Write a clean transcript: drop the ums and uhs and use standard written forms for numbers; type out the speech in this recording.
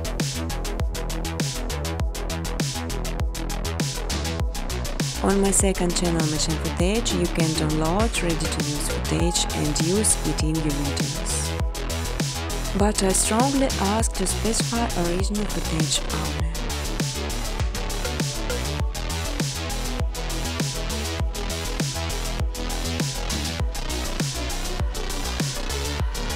On my second channel Machine Footage, you can download ready-to-use footage and use it in your videos. But I strongly ask to specify original footage only.